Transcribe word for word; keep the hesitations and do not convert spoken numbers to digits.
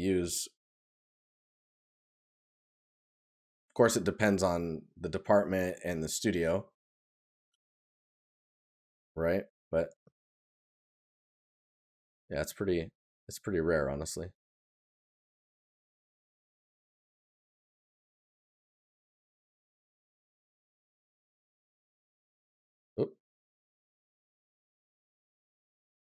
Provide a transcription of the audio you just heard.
use. Of course, it depends on the department and the studio, right? But yeah, it's pretty, it's pretty rare, honestly. Oop.